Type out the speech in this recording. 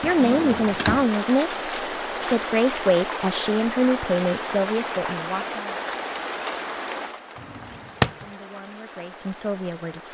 Your name is in the song, isn't it? Said Grace Wade as she and her new playmate Sylvia Fulton walked down the one where Grace and Sylvia were to